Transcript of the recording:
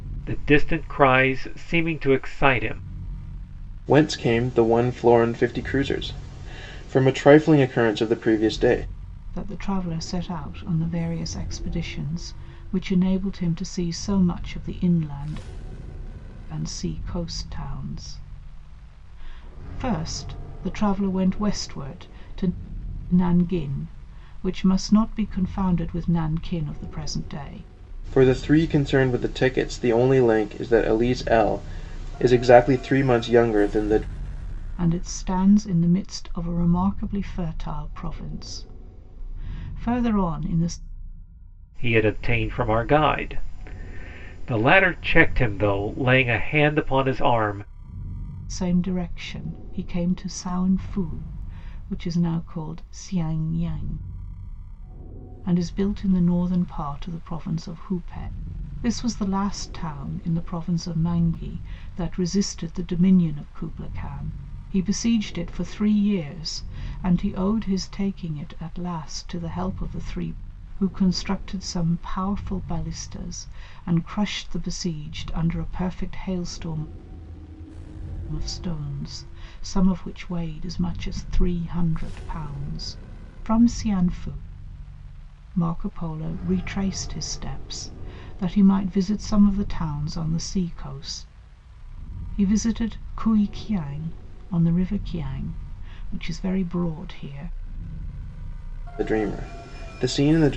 the distant cries seeming to excite him. Whence came the 1 florin 50 kreutzers? From a trifling occurrence of the previous day. That the traveller set out on the various expeditions which enabled him to see so much of the inland and sea coast towns. First, the traveller went westward to Nankin, which must not be confounded with Nankin of the present day. For the 3 concerned with the tickets, the only link is that Elise L. is exactly 3 months younger than the... and it stands in the midst of a remarkably fertile province. Further on in the... he had obtained from our guide. The latter checked him, though, laying a hand upon his arm. Same direction, he came to Sauen Phu, which is now called Xiangyang, and is built in the northern part of the province of Hupei. This was the last town in the province of Mangi that resisted the dominion of Kublai Khan. He besieged it for 3 years, and he owed his taking it at last to the help of the 3 who constructed some powerful ballistas and crushed the besieged under a perfect hailstorm of stones, some of which weighed as much as 300 pounds. From Xianfu, Marco Polo retraced his steps, that he might visit some of the towns on the sea coast. He visited Kuikiang on the river Kiang, which is very broad here. The Dreamer. The scene in the